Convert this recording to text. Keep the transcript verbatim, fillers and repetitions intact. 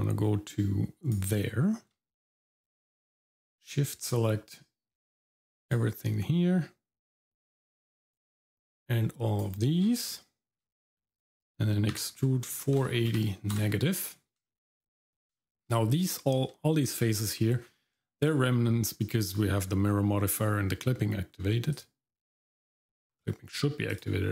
I'm going to go to there. Shift select everything here. And all of these. And then extrude four eighty negative. Now these all, all these faces here, they're remnants because we have the mirror modifier and the clipping activated. Clipping should be activated